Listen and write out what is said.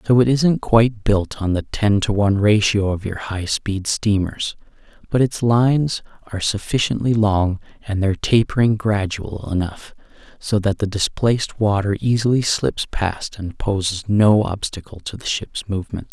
though it isn't quite built on the 10-to-1 ratio of your high-speed steamers, but its lines are sufficiently long and their tapering gradual enough so that the displaced water easily slips past and poses no obstacle to the ship's movement.